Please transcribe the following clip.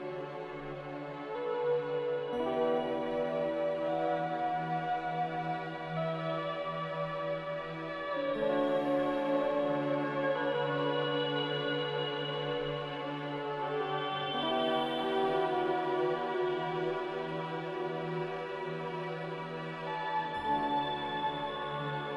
(no speech)